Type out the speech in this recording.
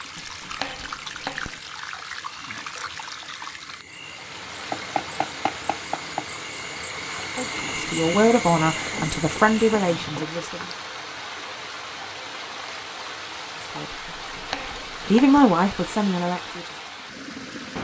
To your word of honour and to the friendly relations existing. Leaving my wife with Samuel Alexei.